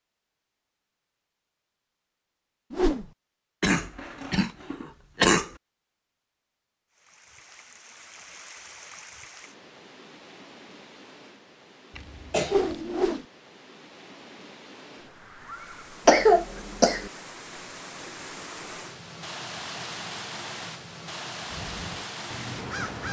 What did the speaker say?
(no speech)